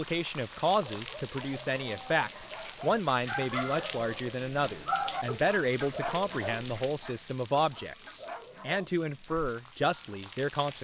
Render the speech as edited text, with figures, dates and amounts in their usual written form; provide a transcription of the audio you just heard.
application of causes to produce any effect, one mind may be much larger than another, and better able to comprehend the whole system of objects, and to infer justly their consequences.